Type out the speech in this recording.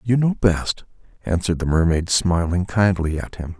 "You know best," answered the mermaid, smiling kindly at him.